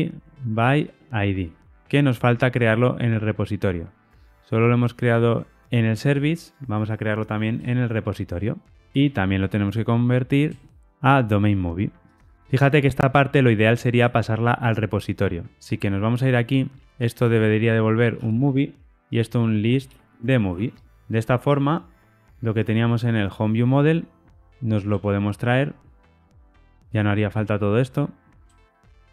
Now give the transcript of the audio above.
by ID, que nos falta crearlo en el repositorio. Solo lo hemos creado en el service, vamos a crearlo también en el repositorio y también lo tenemos que convertir a domain movie. Fíjate que esta parte lo ideal sería pasarla al repositorio, así que nos vamos a ir aquí. Esto debería devolver un movie y esto un list de movie. De esta forma, lo que teníamos en el home view model nos lo podemos traer. Ya no haría falta todo esto.